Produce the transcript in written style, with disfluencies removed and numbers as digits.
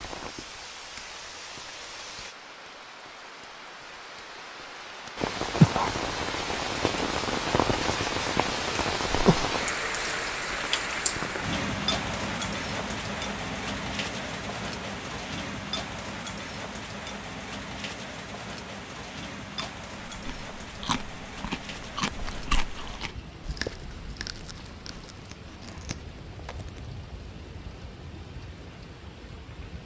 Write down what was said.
(no speech)